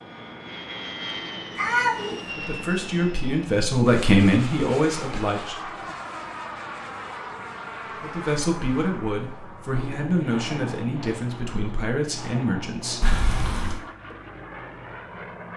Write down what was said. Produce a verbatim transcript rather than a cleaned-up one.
The first European vessel that came in, he always obliged. Let the vessel be what it would, for he had no notion of any difference between pirates and merchants.